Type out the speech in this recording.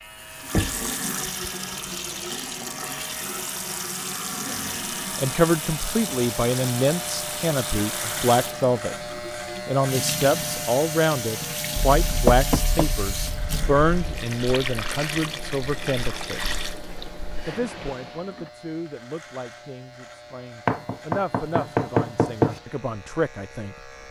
and covered completely by an immense canopy of black velvet, and on the steps all round it, white wax tapers burned in more than 100 silver candlesticks. At this point, one of the two that looked like kings exclaimed, "Enough, enough, divine singer." Vagabond trick, I think.